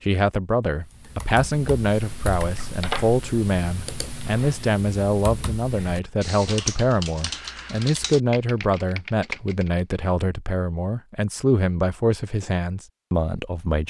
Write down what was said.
She hath a brother, a passing good knight of prowess, and a full true man. And this damosel loved another knight that held her to paramour. And this good knight her brother met with the knight that held her to paramour, and slew him by force of his hands. Command of my